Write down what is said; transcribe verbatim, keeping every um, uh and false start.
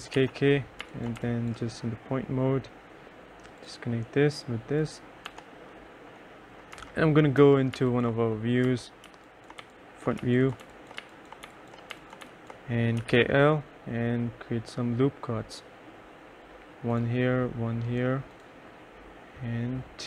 K K, and then just in the point mode, disconnect this with this. And I'm gonna go into one of our views, front view, and K L, and create some loop cuts. One here, one here, and